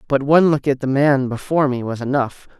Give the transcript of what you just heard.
but one look at the man before me was enough.